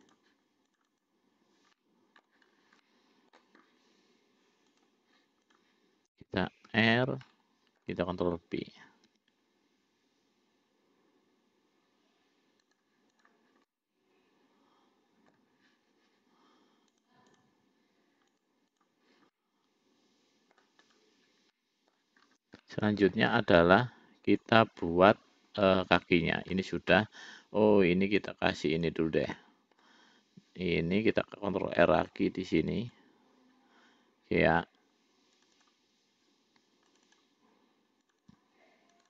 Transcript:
Kita R, kita Ctrl P. Selanjutnya adalah kita buat kakinya. Ini sudah. Oh, ini kita kasih ini dulu deh. Ini kita Ctrl R lagi di sini. Ya.